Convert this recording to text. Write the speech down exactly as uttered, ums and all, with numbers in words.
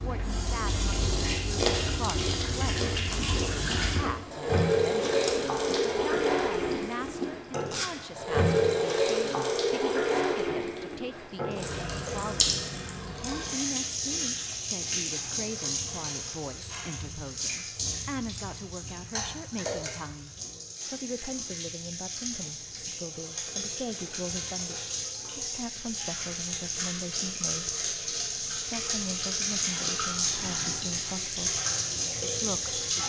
Anna's got to work out her shirt-making time. But he repents of living in bad company, said Gilville, and prefers you to all his bandits. His cat unsettled and his recommendations made. Jack Henry does nothing but return his house as soon as possible. Look,